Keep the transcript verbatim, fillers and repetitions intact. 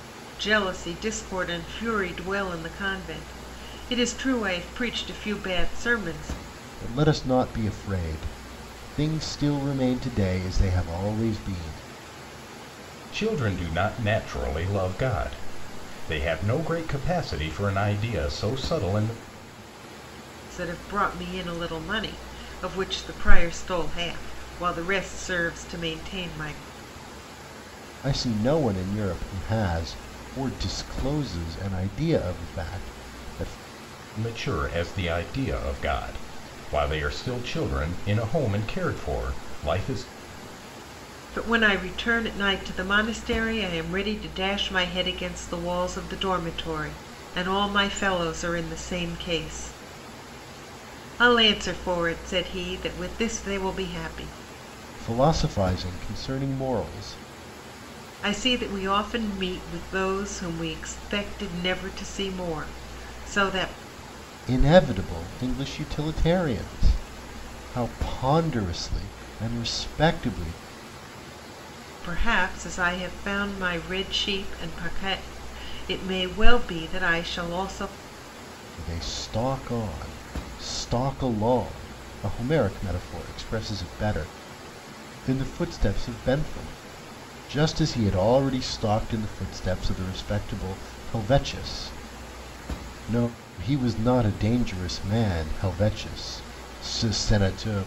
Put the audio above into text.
Jealousy, discord, and fury dwell in the convent. It is true I have preached a few bad sermons. But let us not be afraid. Things still remain today as they have always been. Children do not naturally love God. They have no great capacity for an idea so subtle and that have brought me in a little money, of which the prior stole half, while the rest serves to maintain my... I see no one in Europe who has, or discloses, an idea of the fact that mature as the idea of God. While they are still children, in a home and cared for, life is... But when I return at night to the monastery, I am ready to dash my head against the walls of the dormitory, and all my fellows are in the same case. I'll answer for it, said he, that with this they will be happy. Philosophizing concerning morals. I see that we often meet with those whom we expected never to see more, so that... Inevitable English utilitarians. How ponderously and respectably... Perhaps, as I have found my red sheep and parquet, it may well be that I shall also... They stalk on, stalk along. A Homeric metaphor expresses it better. In the footsteps of Bentham, just as he had already stalked in the footsteps of the respectable Helvetius. No, he was not a dangerous man, Helvetius, ce sénateur.